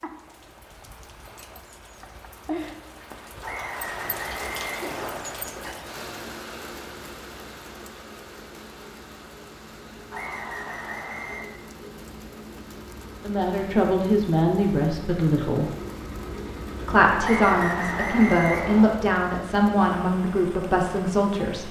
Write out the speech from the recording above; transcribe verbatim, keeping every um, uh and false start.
The matter troubled his manly breast but little. Clapped his arms akimbo and looked down at some one among the group of bustling soldiers.